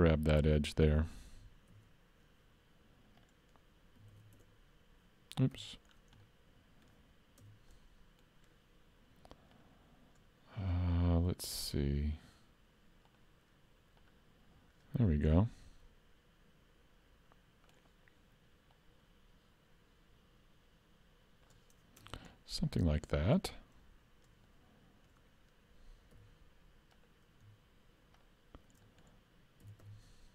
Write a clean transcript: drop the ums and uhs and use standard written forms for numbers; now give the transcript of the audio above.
grab that edge there. Oops. Let's see. There we go. Something like that.